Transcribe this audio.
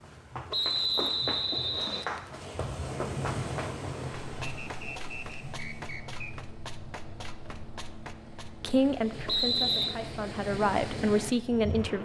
King and Princess of Kaifan had arrived and were seeking an interview.